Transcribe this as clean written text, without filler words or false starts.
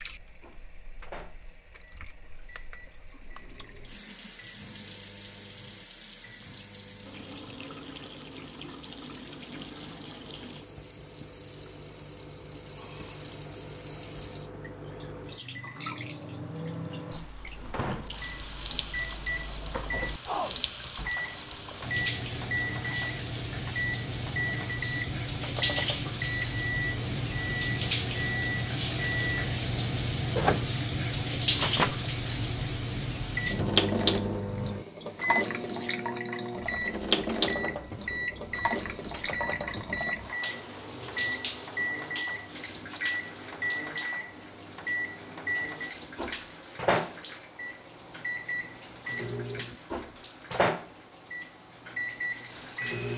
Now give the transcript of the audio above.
(no speech)